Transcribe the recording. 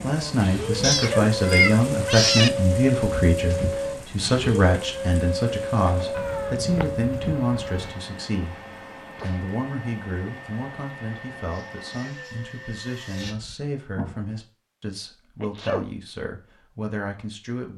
Last night, the sacrifice of a young, affectionate, and beautiful creature to such a wretch and in such a cause had seemed a thing too monstrous to succeed, and the warmer he grew, the more confident he felt that some interposition must save her from his... will tell you, sir, whether I construe it